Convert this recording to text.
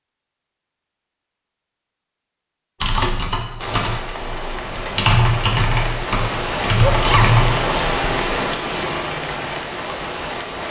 (no speech)